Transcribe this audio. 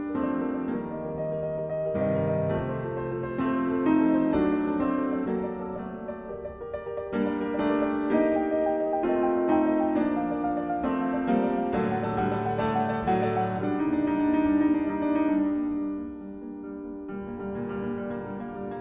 (no speech)